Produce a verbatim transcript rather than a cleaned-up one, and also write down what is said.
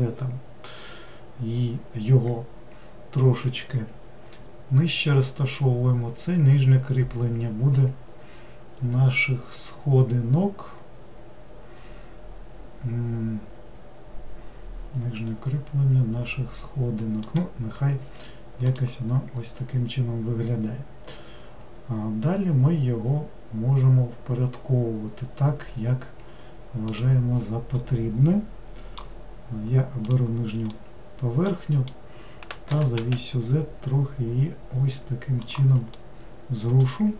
І його трошечки нижче розташовуємо. Це нижнє кріплення буде наших сходинок. Нижнє кріплення наших сходинок. Ну, нехай якось воно ось таким чином виглядає. А далі ми його можемо впорядковувати так, як вважаємо за потрібне. Я оберу нижню поверхню та за вісь З трохи її ось таким чином зрушу.